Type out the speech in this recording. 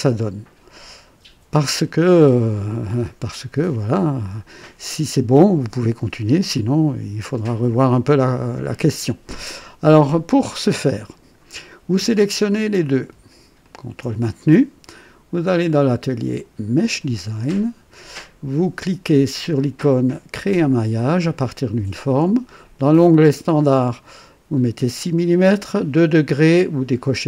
ça donne. Parce que voilà, si c'est bon, vous pouvez continuer, sinon il faudra revoir un peu la question. Alors pour ce faire, vous sélectionnez les deux, CTRL maintenu, vous allez dans l'atelier Mesh Design, vous cliquez sur l'icône Créer un maillage à partir d'une forme, dans l'onglet standard, vous mettez 6 mm, 2 degrés, vous décochez